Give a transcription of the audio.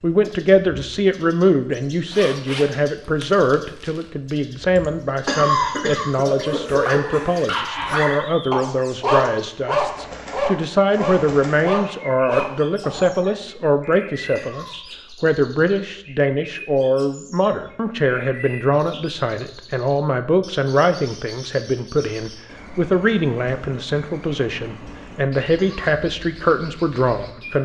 We went together to see it removed, and you said you would have it preserved till it could be examined by some ethnologist or anthropologist, one or other of those dryas dusts, to decide whether remains are Dolichocephalus or Brachycephalus, whether British, Danish, or modern. The armchair had been drawn up beside it, and all my books and writing things had been put in, with a reading lamp in the central position, and the heavy tapestry curtains were drawn.